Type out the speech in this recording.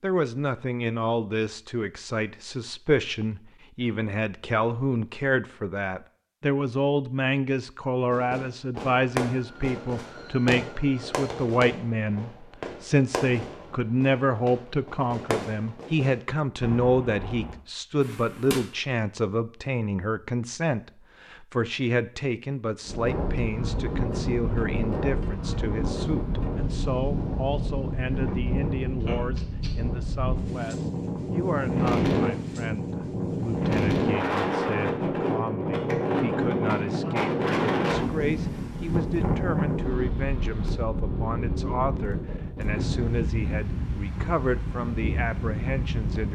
There was nothing in all this to excite suspicion, even had Calhoun cared for that. There was old Mangus Coloradus advising his people to make peace with the white men, since they could never hope to conquer them. He had come to know that he stood but little chance of obtaining her consent, for she had taken but slight pains to conceal her indifference to his suit, and so also ended the Indian wars in the Southwest. "You are not my friend," Lieutenant Gatewood said calmly. He could not escape the disgrace. He was determined to revenge himself upon its author, and as soon as he had recovered from the apprehensions